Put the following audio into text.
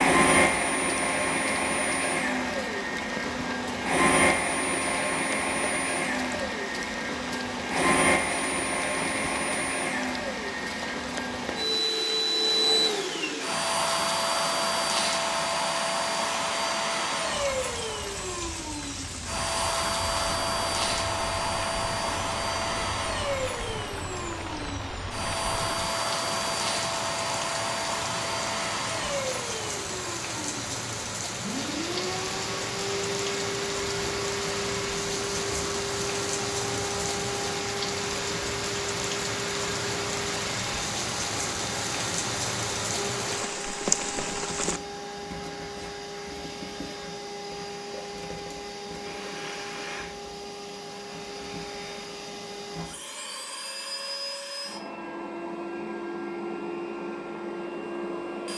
(no speech)